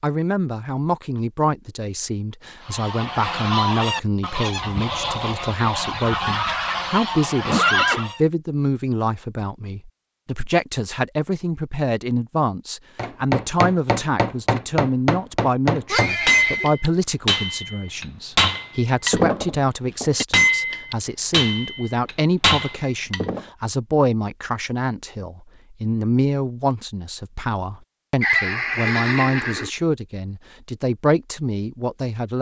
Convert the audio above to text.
I remember how mockingly bright the day seemed as I went back on my melancholy pilgrimage to the little house at Woking. How busy the streets and vivid the moving life about me. The projectors had everything prepared in advance, and the time of attack was determined not by military, but by political considerations. He had swept it out of existence, as it seemed, without any provocation, as a boy might crush an ant-hill, in the mere wantonness of power. Gently, when my mind was assured again, did they break to me what they had